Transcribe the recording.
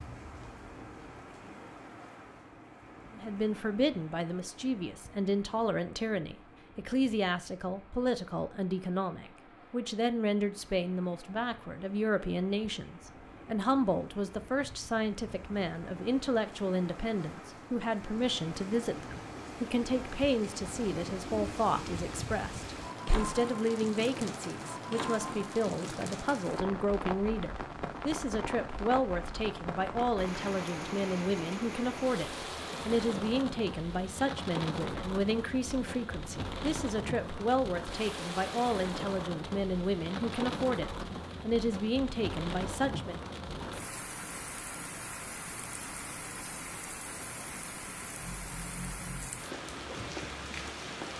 had been forbidden by the mischievous and intolerant tyranny, ecclesiastical, political, and economic, which then rendered Spain the most backward of European nations, and Humboldt was the first scientific man of intellectual independence who had permission to visit them, who can take pains to see that his whole thought is expressed, instead of leaving vacancies which must be filled by the puzzled and groping reader. This is a trip well worth taking by all intelligent men and women who can afford it, and it is being taken by such men and women with increasing frequency. This is a trip well worth taking by all intelligent men and women who can afford it, and it is being taken by such men.